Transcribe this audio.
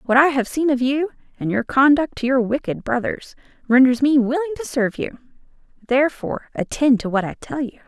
What I have seen of you, and your conduct to your wicked brothers, renders me willing to serve you. Therefore, attend to what I tell you.